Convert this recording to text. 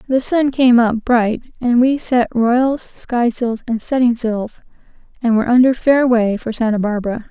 The sun came up bright, and we set royals, skysails, and setting sails, and were under fair way for Santa Barbara.